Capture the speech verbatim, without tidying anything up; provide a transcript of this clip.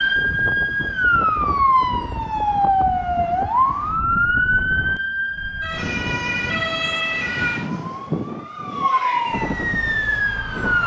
(no speech)